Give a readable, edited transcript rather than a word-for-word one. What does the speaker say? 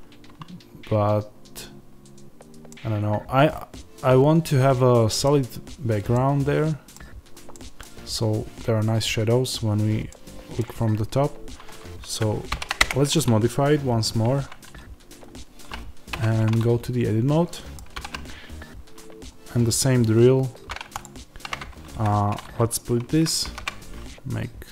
but I don't know. I want to have a solid background there, so there are nice shadows when we look from the top. So let's just modify it once more and go to the edit mode, and the same drill. Let's split this, make